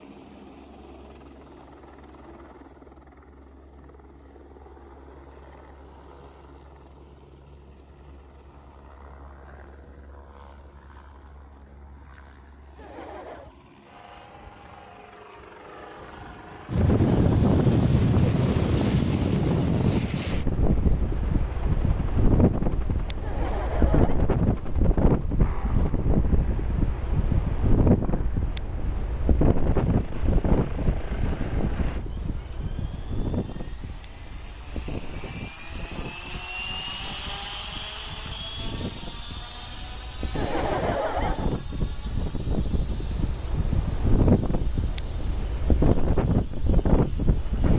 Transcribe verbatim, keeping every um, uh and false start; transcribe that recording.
(no speech)